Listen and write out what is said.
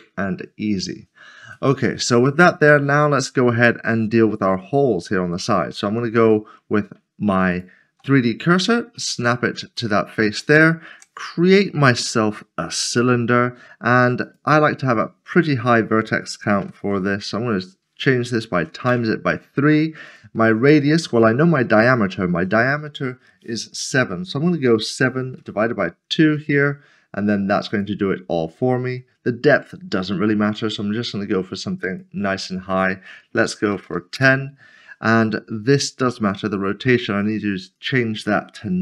and easy. Okay, so with that there, now let's go ahead and deal with our holes here on the side. So I'm going to go with my 3D cursor, snap it to that face there, create myself a cylinder, and I like to have a pretty high vertex count for this. So I'm going to change this by times it by 3. My radius, well, I know my diameter. My diameter is 7, so I'm going to go 7 divided by 2 here, and then that's going to do it all for me. The depth doesn't really matter, so I'm just going to go for something nice and high. Let's go for 10. And this does matter, the rotation, I need to change that to